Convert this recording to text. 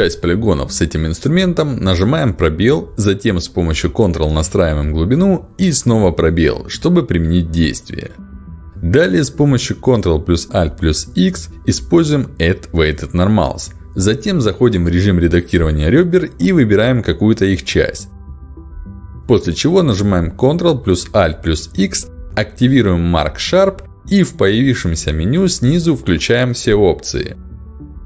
6 полигонов с этим инструментом, нажимаем пробел, затем с помощью Ctrl настраиваем глубину и снова пробел, чтобы применить действие. Далее с помощью Ctrl плюс Alt плюс X используем Add Weighted Normals. Затем заходим в режим редактирования ребер и выбираем какую-то их часть. После чего нажимаем Ctrl плюс Alt плюс X, активируем Mark Sharp и в появившемся меню снизу включаем все опции.